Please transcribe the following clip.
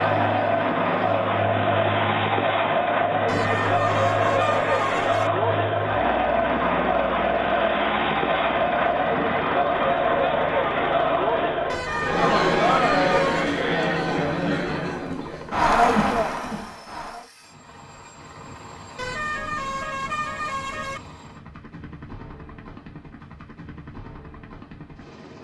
(no speech)